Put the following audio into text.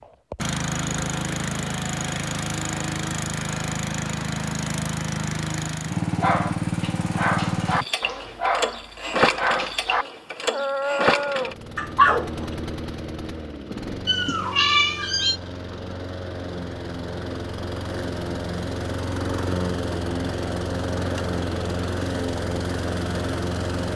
(no speech)